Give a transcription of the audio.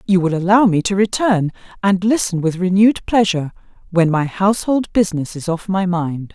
You will allow me to return and listen with renewed pleasure when my household business is off my mind.